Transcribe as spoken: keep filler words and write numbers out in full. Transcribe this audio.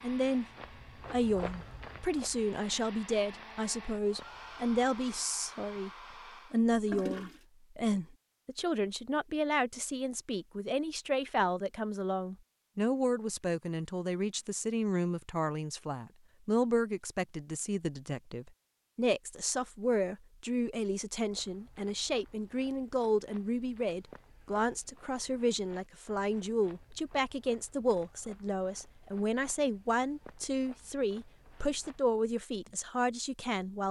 And then I yawn. Pretty soon I shall be dead, I suppose, and they'll be sorry. Another yawn. And the children should not be allowed to see and speak with any stray fowl that comes along. No word was spoken until they reached the sitting room of Tarling's flat. Milburgh expected to see the detective. Next, a soft whir drew Ellie's attention, and a shape in green and gold and ruby red glanced across her vision like a flying jewel. "Put your back against the wall," said Lois, "and when I say one, two, three, push the door with your feet as hard as you can while